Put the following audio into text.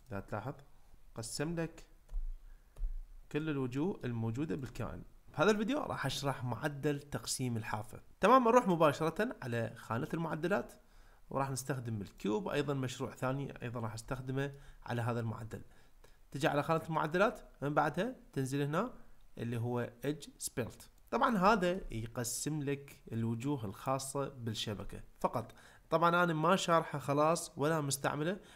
إذا تلاحظ قسم لك كل الوجوه الموجودة بالكائن. بهذا الفيديو راح اشرح معدل تقسيم الحافة. تمام، نروح مباشرة على خانة المعدلات وراح نستخدم الكيوب، ايضا مشروع ثاني ايضا راح استخدمه على هذا المعدل. تجي على خانة المعدلات من بعدها تنزل هنا اللي هو Edge Split. طبعا هذا يقسم لك الوجوه الخاصة بالشبكة فقط. طبعا انا ما شارحه خلاص ولا مستعمله،